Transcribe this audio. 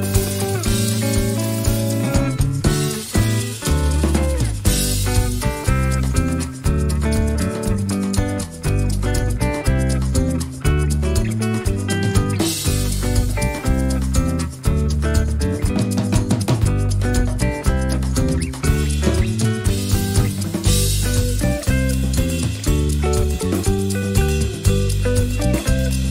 (no speech)